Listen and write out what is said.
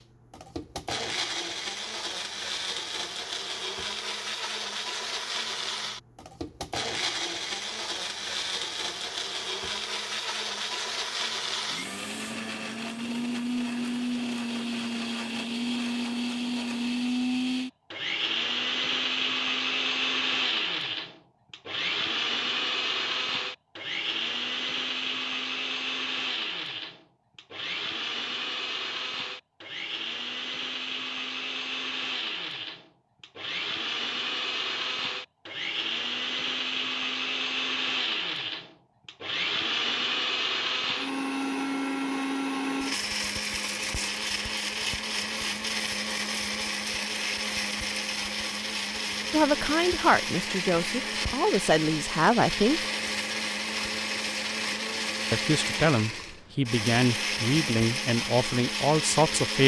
You have a kind heart, Mr. Joseph. All the Sedleys have, I think. I refused to tell him. He began wheedling and offering all sorts of favors.